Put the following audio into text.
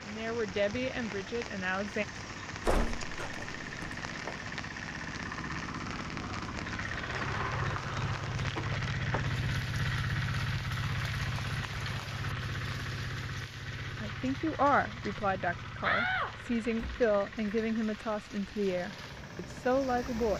And there were Debbie and Bridget and Alexander. I think you are, replied Dr. Carr, seizing Phil and giving him a toss into the air. It's so like a boy.